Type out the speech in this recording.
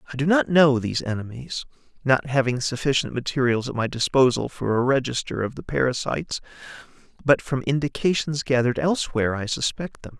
I do not know these enemies, not having sufficient materials at my disposal for a register of the parasites, but from indications gathered elsewhere I suspect them.